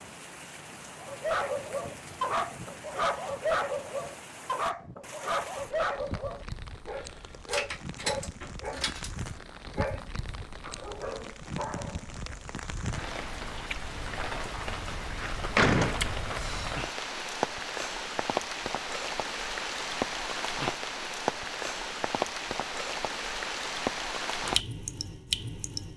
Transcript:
(no speech)